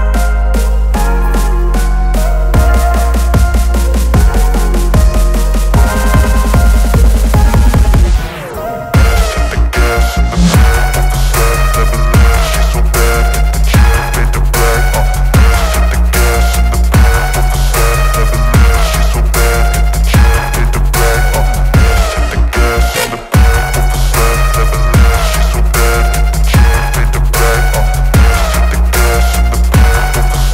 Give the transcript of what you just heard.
(no speech)